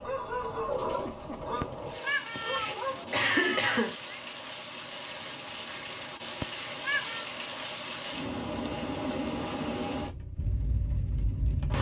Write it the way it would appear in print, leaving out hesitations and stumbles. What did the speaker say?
(no speech)